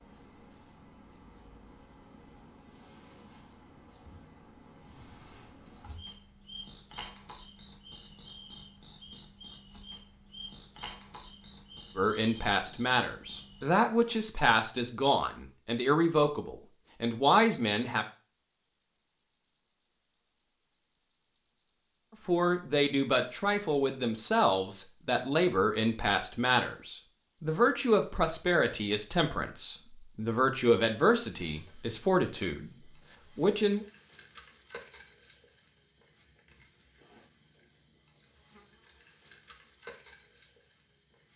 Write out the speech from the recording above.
In past matters. That which is past is gone and irrevocable, and wise men have. Therefore they do but trifle with themselves that labor in past matters. The virtue of prosperity is temperance. The virtue of adversity is fortitude, which in